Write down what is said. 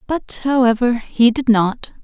But, however, he did not.